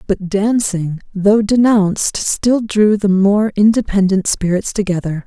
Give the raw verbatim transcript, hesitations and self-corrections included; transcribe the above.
But dancing, though denounced, still drew the more independent spirits together.